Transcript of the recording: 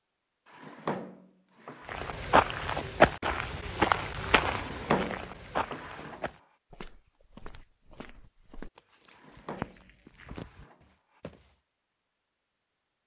(no speech)